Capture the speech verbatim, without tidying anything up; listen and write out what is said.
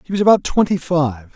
He was about twenty-five,